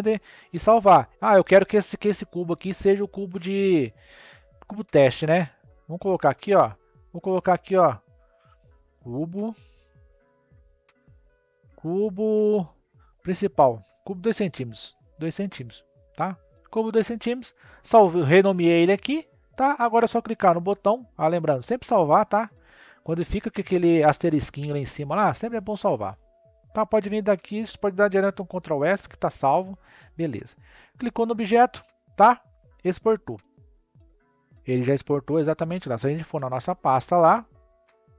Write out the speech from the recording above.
e salvar. Ah, eu quero que esse cubo aqui seja o cubo teste, né? Vamos colocar aqui, ó. Vou colocar aqui, ó. Cubo principal. Cubo 2 centímetros. 2 centímetros, tá? Cubo 2 centímetros. Salve, renomeei ele aqui, tá? Agora é só clicar no botão. Ah, lembrando, sempre salvar, tá? Quando fica com aquele asterisquinho lá em cima, lá, sempre é bom salvar. Tá? Pode vir daqui, você pode dar direto um Ctrl S que tá salvo. Beleza. Clicou no objeto, tá? Exportou. Ele já exportou exatamente lá. Se a gente for na nossa pasta lá,